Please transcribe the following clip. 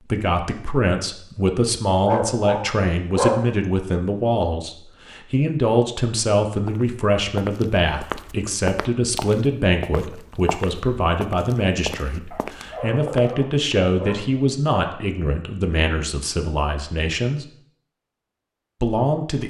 The Gothic prince, with a small and select train, was admitted within the walls. He indulged himself in the refreshment of the bath, accepted a splendid banquet, which was provided by the magistrate, and affected to show that he was not ignorant of the manners of civilized nations. Belonged to the